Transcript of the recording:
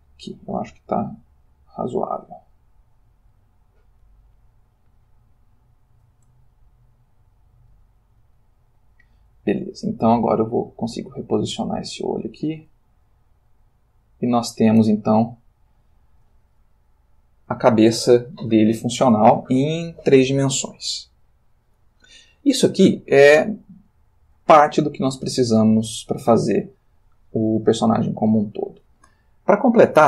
Aqui, eu acho que está razoável. Beleza, então agora eu consigo reposicionar esse olho aqui. E nós temos então a cabeça dele funcional em 3 dimensões. Isso aqui é parte do que nós precisamos para fazer o personagem como um todo. Para completar,